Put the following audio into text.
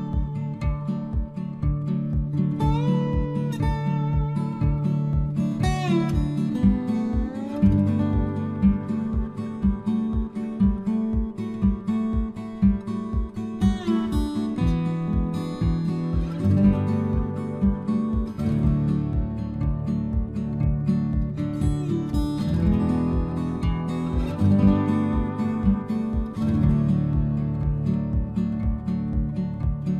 (no speech)